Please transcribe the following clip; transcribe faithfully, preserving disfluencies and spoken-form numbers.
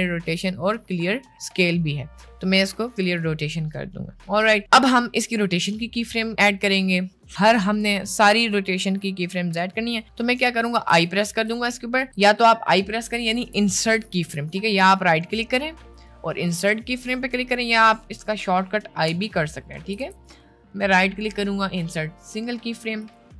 Rotation और clear scale भी है, तो मैं इसको क्लियर रोटेशन कर दूंगा। ऑलराइट, अब हम इसकी रोटेशन की की फ्रेम ऐड करेंगे। हर हमने सारी रोटेशन की की फ्रेम्स ऐड करनी है, तो मैं क्या करूंगा, आई प्रेस कर दूंगा इसके ऊपर, या तो आप आई प्रेस करें यानी इंसर्ट की फ्रेम, ठीक है, या आप राइट क्लिक करें और इंसर्ट की फ्रेम पे क्लिक करें, या आप इसका शॉर्टकट आई भी कर सकते हैं, ठीक है। मैं राइट क्लिक करूंगा, इंसर्ट सिंगल की फ्रेम,